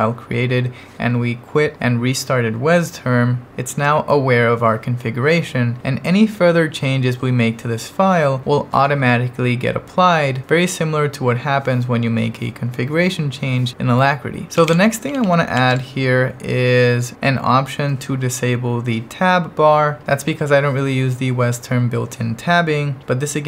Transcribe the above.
file created and we quit and restarted WesTerm, it's now aware of our configuration, and any further changes we make to this file will automatically get applied, very similar to what happens when you make a configuration change in Alacritty. So the next thing I want to add here is an option to disable the tab bar. That's because I don't really use the WesTerm built-in tabbing, but this again